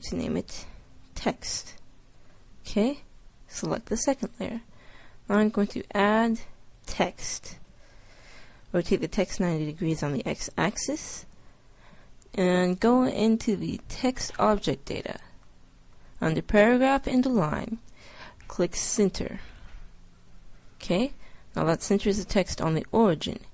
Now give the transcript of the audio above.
to name it text. Okay, select the second layer. Now I'm going to add text. Rotate the text 90 degrees on the x-axis and go into the text object data. Under paragraph into line, click center. Okay, now that centers the text on the origin.